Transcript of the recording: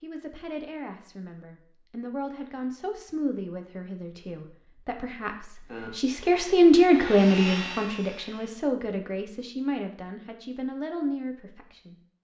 He was a petted heiress, remember, and the world had gone so smoothly with her hitherto, that perhaps she scarcely endured calamity and contradiction with so good a grace as she might have done had she been a little nearer perfection.